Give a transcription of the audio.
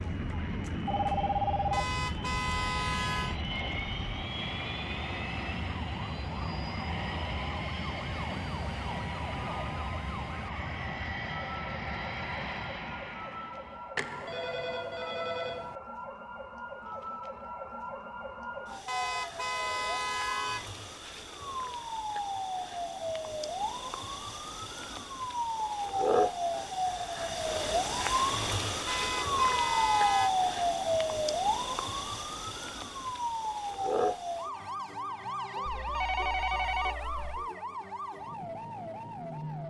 (no speech)